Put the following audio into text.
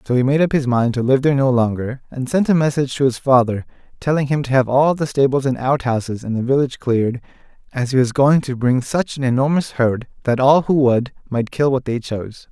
So he made up his mind to live there no longer, and sent a message to his father, telling him to have all the stables and outhouses in the village cleared, as he was going to bring such an enormous herd that all who would might kill what they chose.